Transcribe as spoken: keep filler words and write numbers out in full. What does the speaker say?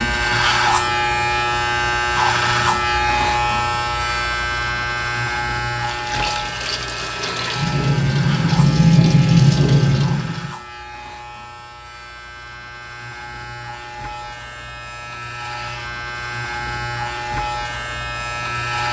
(no speech)